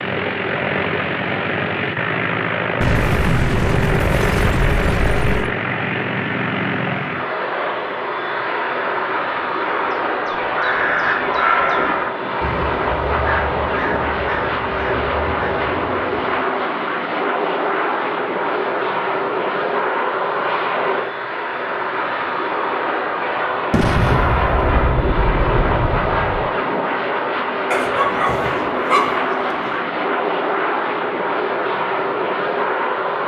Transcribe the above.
(no speech)